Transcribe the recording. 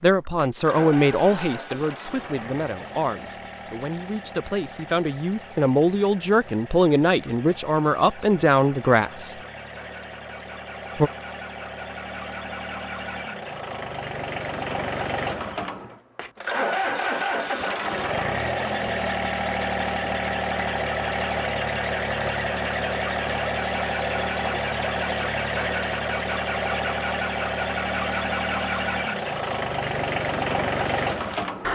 Thereupon Sir Owen made all haste and rode swiftly to the meadow, armed. But when he reached the place he found a youth in a mouldy old jerkin pulling a knight in rich armour up and down the grass.